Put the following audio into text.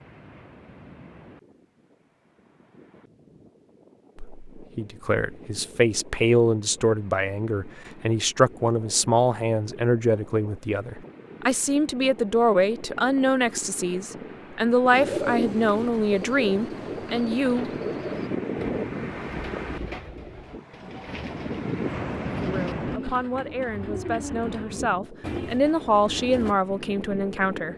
he declared, his face pale and distorted by anger, and he struck one of his small hands energetically with the other. I seemed to be at the doorway to unknown ecstasies, and the life I had known only a dream, and you upon what errand was best known to herself, and in the hall she and Marvel came to an encounter.